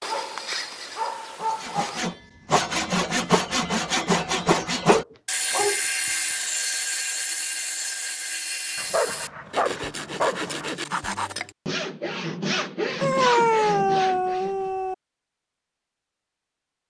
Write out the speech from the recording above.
(no speech)